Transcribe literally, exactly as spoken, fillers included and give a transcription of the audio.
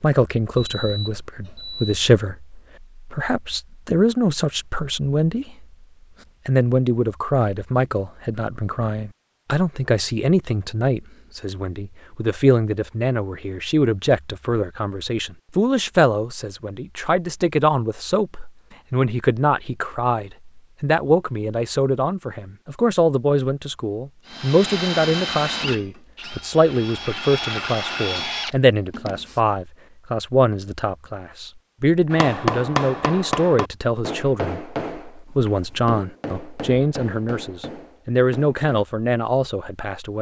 Michael came close to her and whispered, with a shiver, "Perhaps there is no such person, Wendy." And then Wendy would have cried if Michael had not been crying. "I don't think I see anything tonight," says Wendy, with a feeling that if Nana were here she would object to further conversation. "Foolish fellow," says Wendy, "tried to stick it on with soap, and when he could not he cried, and that woke me and I sewed it on for him." Of course all the boys went to school, and most of them got into class three, but Slightly was put first into class four, and then into class five. Class one is the top class. The bearded man who doesn't know any story to tell his children was once John, Jane's and her nurses, and there was no kennel for Nana also had passed away.